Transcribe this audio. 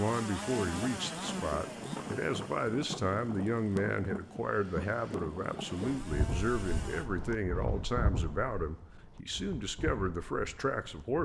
On before he reached the spot, and as by this time the young man had acquired the habit of absolutely observing everything at all times about him, he soon discovered the fresh tracks of horses.